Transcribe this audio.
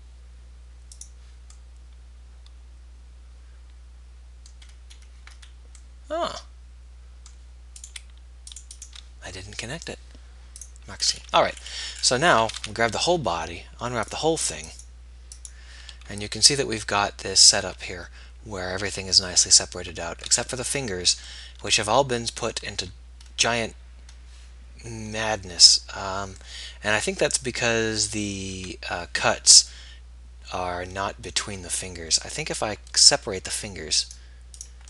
Oh, I didn't connect it. Maxine. Alright, so now we'll grab the whole body, unwrap the whole thing, and you can see that we've got this setup here where everything is nicely separated out, except for the fingers, which have all been put into giant madness. And I think that's because the cuts are not between the fingers. I think if I separate the fingers,